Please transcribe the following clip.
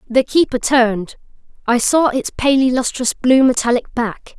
The keeper turned. I saw its palely lustrous blue metallic back.